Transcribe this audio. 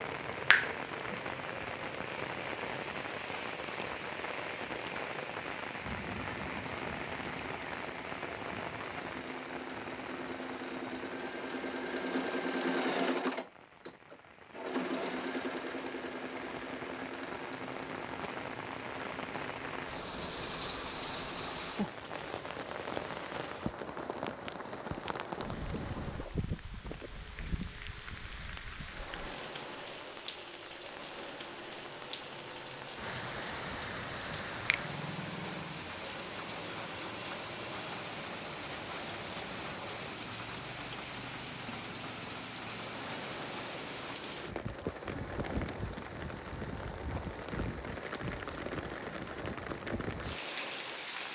(no speech)